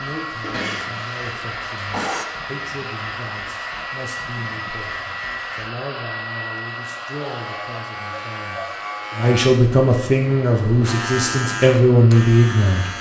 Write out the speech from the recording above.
No thanks and no affections. Hatred invites, must be my portion. For love I never will destroy the cause of my kind. And I shall become a thing of whose existence everyone will be ignorant.